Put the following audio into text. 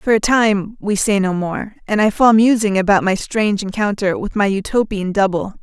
For a time, we say no more, and I fall musing about my strange encounter with my utopian double.